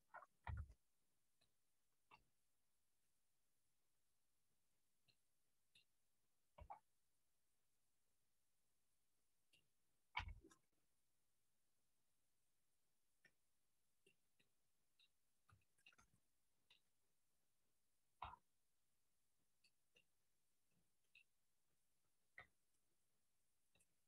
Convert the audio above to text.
(no speech)